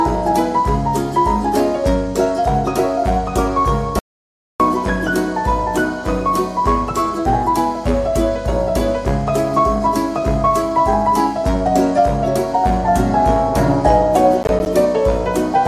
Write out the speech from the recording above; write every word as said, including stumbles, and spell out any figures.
(no speech)